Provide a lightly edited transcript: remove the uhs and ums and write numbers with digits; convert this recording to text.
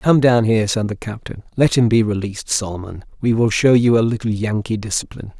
"Come down here," said the captain. "Let him be released, Solomon. We will show you a little Yankee discipline."